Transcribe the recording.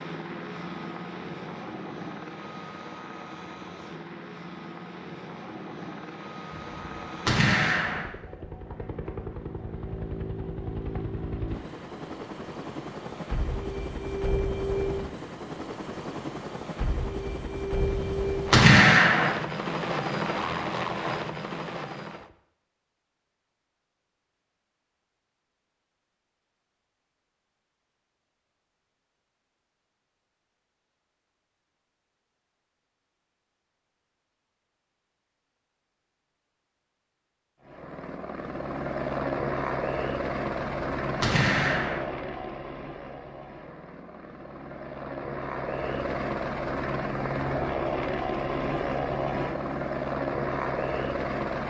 (no speech)